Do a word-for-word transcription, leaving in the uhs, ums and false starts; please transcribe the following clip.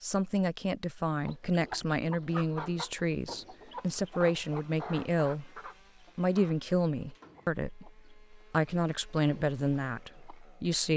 Something I can't define connects my inner being with these trees, and separation would make me ill, might even kill me. Hurt it. I cannot explain it better than that. You see,